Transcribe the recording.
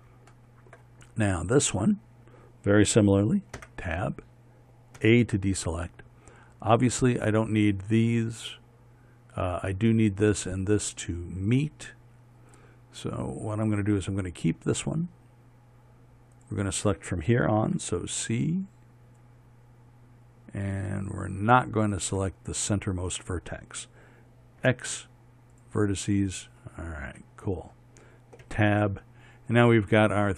Now this one, very similarly, Tab, A to deselect. Obviously, I don't need these. I do need this and this to meet. So what I'm going to do is I'm going to keep this one. We're going to select from here on, so C. And we're not going to select the centermost vertex. X, vertices. All right, cool. Tab. And now we've got our